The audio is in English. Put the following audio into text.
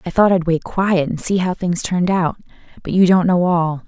I thought I'd wait quiet and see how things turned out, but you don't know all.